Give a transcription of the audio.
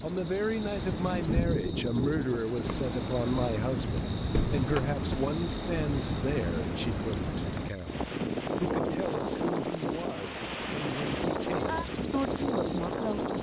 On the very night of my marriage, a murderer was set upon my husband, and perhaps one stands there, she pointed to the count, who could tell us who he was and whence he came. Lord Philip, more closely.